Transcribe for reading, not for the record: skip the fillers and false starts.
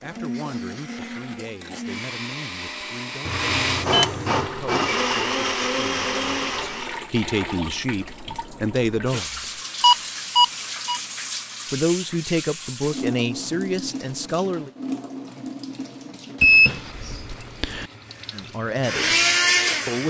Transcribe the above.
After wandering for 3 days, they met a man with 3 dogs. The coach chose he taking the sheep, and they the dogs. For those who take up the book in a serious and scholarly are added.